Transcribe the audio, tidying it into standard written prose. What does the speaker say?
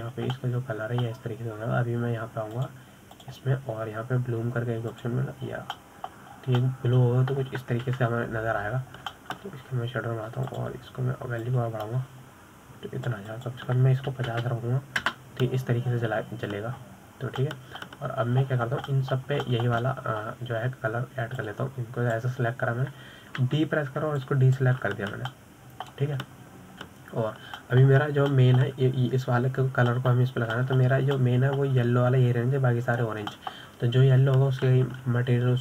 यहाँ पे इसका जो कलर है ये इस तरीके से होगा। अभी मैं यहाँ पे आऊँगा इसमें और यहाँ पे ब्लूम करके एक ऑप्शन मिला या तो ये ब्लू होगा तो कुछ इस तरीके से हमें नज़र आएगा। तो इसके मैं शटर बनाता हूँ और इसको मैं वैल्यू को बढ़ाऊँगा तो इतना आ जाएगा। उसके बाद मैं इसको 50 रखूँगा तो इस तरीके से जलेगा। तो ठीक है, और अब मैं क्या करता हूँ इन सब पे यही वाला जो है कलर ऐड कर लेता हूँ। इनको ऐसा सेलेक्ट करा मैंने, डी प्रेस करा और इसको डी सेलेक्ट कर दिया मैंने। ठीक है, और अभी मेरा जो मेन है ये इस वाले कलर को हमें इस पर लगाना है। तो मेरा जो मेन है वो येलो वाला ये रेंज है, बाकी सारे ऑरेंज। तो जो येलो होगा उसके मटेरियल